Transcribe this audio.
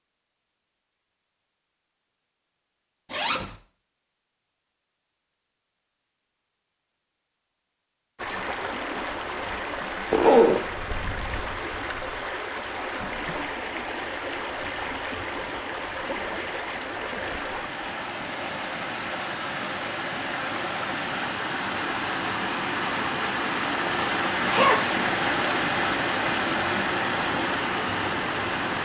(no speech)